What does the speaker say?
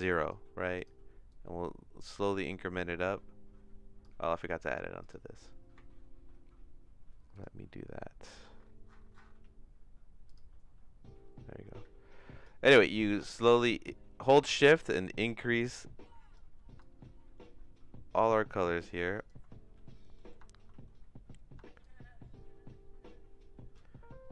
0, right? And we'll slowly increment it up. Oh, I forgot to add it onto this. Let me do that. There you go. Anyway, you slowly hold shift and increase all our colors here.